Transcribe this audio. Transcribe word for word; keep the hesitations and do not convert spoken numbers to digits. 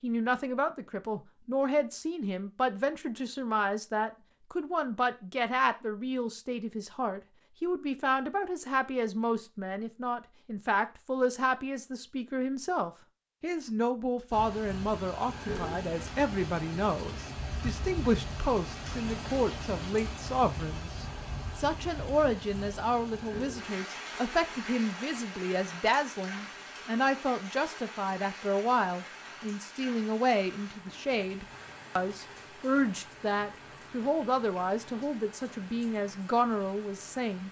He knew nothing about the cripple, nor had seen him, but ventured to surmise that, could one but get at the real state of his heart, he would be found about as happy as most men, if not, in fact, full as happy as the speaker himself. His noble father and mother occupied, as everybody knows, distinguished posts in the courts of late sovereigns. Such an origin as our little visitor's affected him visibly as dazzling, and I felt justified after a while in stealing away into the shade. I was urged that, to hold otherwise, to hold that such a being as Goneril was sane.